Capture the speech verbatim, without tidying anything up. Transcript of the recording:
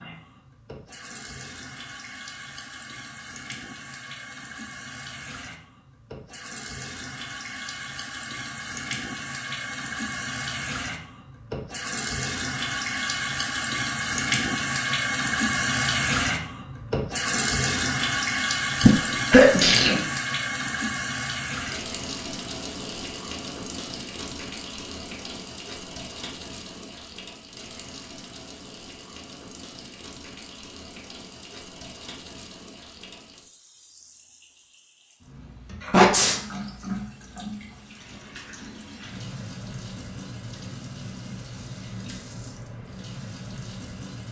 (no speech)